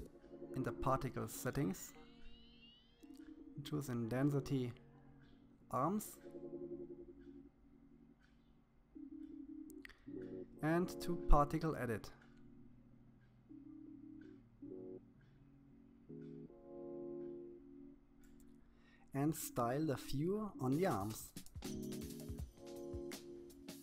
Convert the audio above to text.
in the particle settings, choose in density arms, and to particle edit. And style the view on the arms.